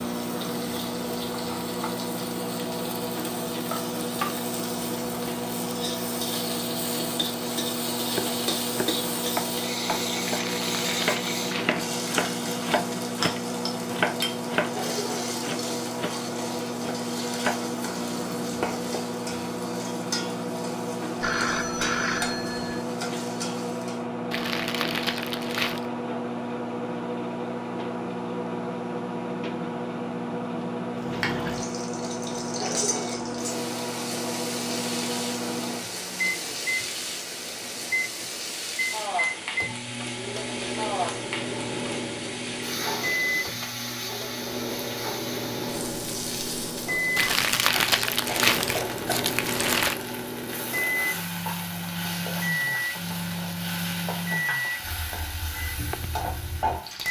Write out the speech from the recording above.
(no speech)